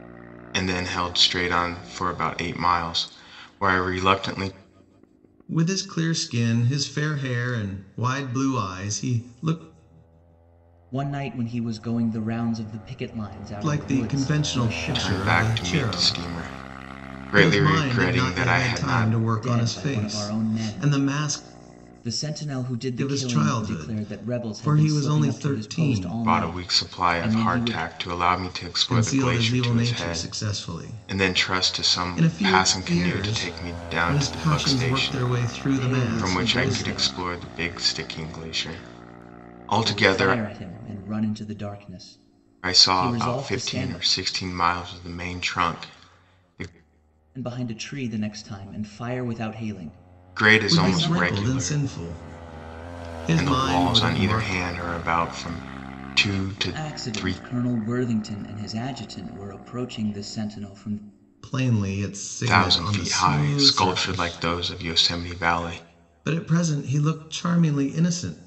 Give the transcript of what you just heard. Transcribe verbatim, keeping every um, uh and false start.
and then held straight on for about eight miles, where I reluctantly... With his clear skin, his fair hair, and wide blue eyes, he looked... One night when he was going the rounds of the picket lines out like of the, the woods, conventional picture back to meet the steamer, greatly regretting that I had time not to work on his face, and the mask. The sentinel who did the killing declared that rebels had for he was only thirteen. Bought a week's supply of hardtack to allow me to explore the glacier to his head, successfully. And then trust to some passing canoe to take me down to the Buck Station, their way through the from which I could explore the big Stickeen Glacier. Altogether, fire at him and run into the darkness. I saw about fifteen or sixteen miles of the main trunk. And behind a tree the next time, and fire without hailing. Grade is almost regular, and, sinful. His and the walls on either hand are about from two to accident, three. Colonel Worthington and his adjutant were approaching the sentinel from plainly its thousand feet high, sculptured like those of Yosemite Valley. But at present he looked charmingly innocent.